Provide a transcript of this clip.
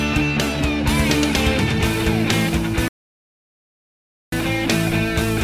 (no speech)